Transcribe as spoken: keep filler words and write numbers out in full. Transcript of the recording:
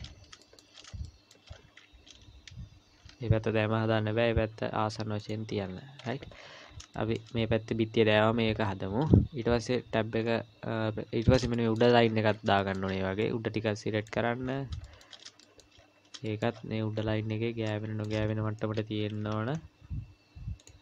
මේ පැත්ත දැම හදන්න බෑ. මේ පැත්ත ආසන්න වශයෙන් තියන්න. right. අපි මේ පැත්තේ බිත්තිය දැවම මේක හදමු. ඊට පස්සේ ටැබ් එක ඊට පස්සේ මෙන්න මේ උඩ ලයින් එකක් දා ගන්න ඕනේ. වගේ උඩ ටිකක් සිලෙක්ට් කරන්න. ඒකත් මේ උඩ ලයින් එකේ ගෑවෙන නොගෑවෙන මට්ටමට තියෙන්න ඕන.